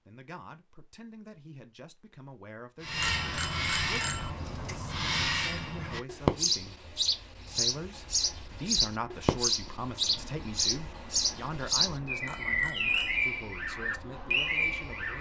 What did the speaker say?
Then the god, pretending that he had just become aware of their said in a voice of weeping, "Sailors, these are not the shores you promised to take me to. Yonder island is not my home." Before we so as to make the revelation of